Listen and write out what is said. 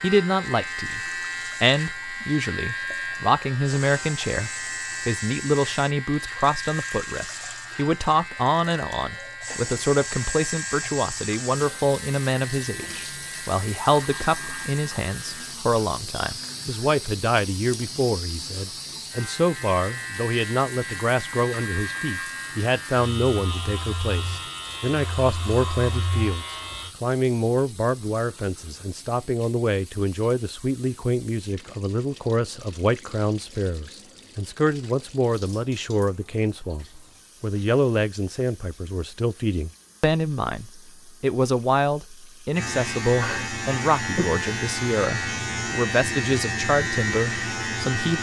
He did not like tea, and, usually, rocking his American chair, his neat little shiny boots crossed on the footrest, he would talk on and on, with a sort of complacent virtuosity wonderful in a man of his age, while he held the cup in his hands for a long time. His wife had died a year before, he said, and so far, though he had not let the grass grow under his feet, he had found no one to take her place. Then I crossed more planted fields, climbing more barbed wire fences and stopping on the way to enjoy the sweetly quaint music of a little chorus of white-crowned sparrows, and skirted once more the muddy shore of the cane swamp, where the yellowlegs and sandpipers were still feeding. And in mine, it was a wild, inaccessible, and rocky gorge of the Sierra, where vestiges of charred timber, some heaps